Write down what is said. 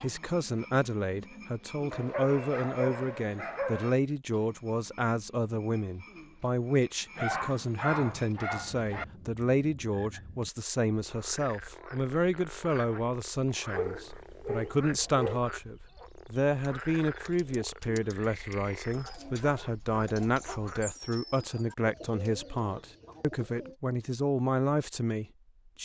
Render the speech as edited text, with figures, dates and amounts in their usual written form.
His cousin Adelaide had told him over and over again that Lady George was as other women, by which his cousin had intended to say that Lady George was the same as herself. I'm a very good fellow while the sun shines, but I couldn't stand hardship. There had been a previous period of letter writing, but that had died a natural death through utter neglect on his part. I spoke of it when it is all my life to me.